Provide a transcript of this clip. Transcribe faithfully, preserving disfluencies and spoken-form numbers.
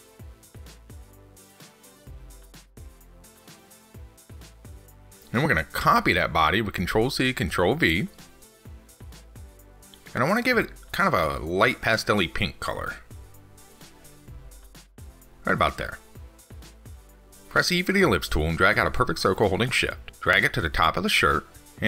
And we're going to copy that body with Control C, Control V. And I want to give it kind of a light pastel-y pink color. Right about there. Press E for the ellipse tool and drag out a perfect circle holding Shift. Drag it to the top of the shirt